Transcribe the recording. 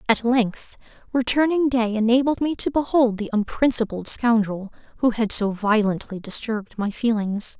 At length, returning day enabled me to behold the unprincipled scoundrel who had so violently disturbed my feelings.